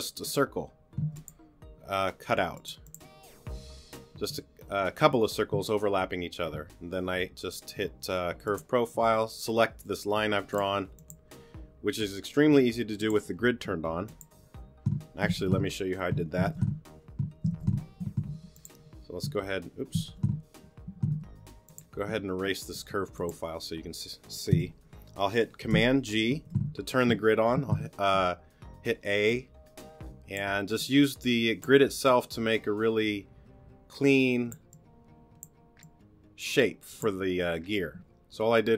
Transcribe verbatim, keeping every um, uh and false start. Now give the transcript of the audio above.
just a circle uh, cut out. Just a, a couple of circles overlapping each other. And then I just hit uh, Curve Profile, select this line I've drawn, which is extremely easy to do with the grid turned on. Actually, let me show you how I did that. So let's go ahead, oops. Go ahead and erase this curve profile so you can see. I'll hit Command G to turn the grid on. I'll hit, uh, hit A and just use the grid itself to make a really clean shape for the uh, gear. So all I did